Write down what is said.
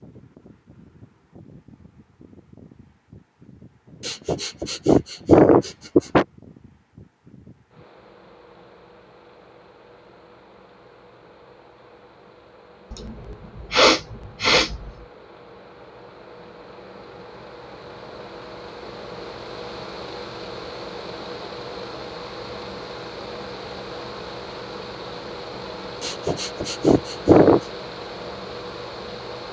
(no speech)